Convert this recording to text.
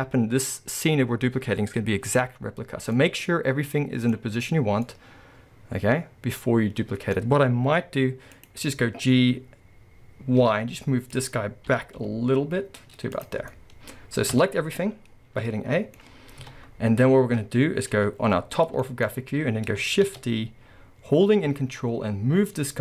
happen, this scene that we're duplicating is going to be exact replica. So make sure everything is in the position you want, okay, before you duplicate it. What I might do is just go G, Y, and just move this guy back a little bit to about there. So select everything by hitting A. And then what we're going to do is go on our top orthographic view and then go Shift D, holding in Control, and move this guy